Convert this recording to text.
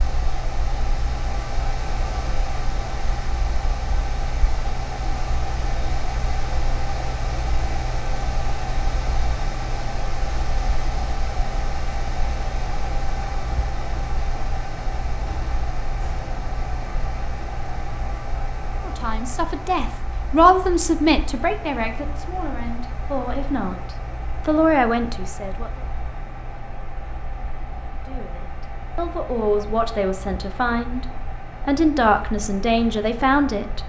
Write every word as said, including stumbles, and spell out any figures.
Times suffer death rather than submit to break their eggs at the smaller end, or if not, the lawyer I went to said what they do with it. Silver ores what they were sent to find, and in darkness and danger they found it.